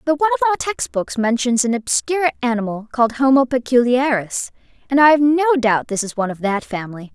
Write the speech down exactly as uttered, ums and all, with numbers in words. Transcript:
but one of our textbooks mentions an obscure animal called Homo peculiaris, and I have no doubt this is one of that family.